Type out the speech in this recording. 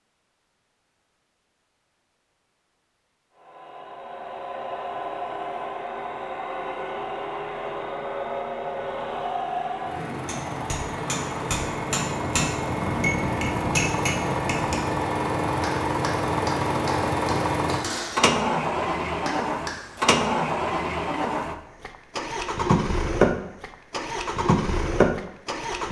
(no speech)